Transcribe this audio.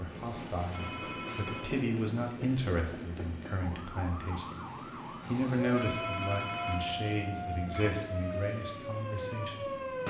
hostile, but that Tibby was not interested in currant plantations. He never noticed the lights and shades that exist in the greatest conversation.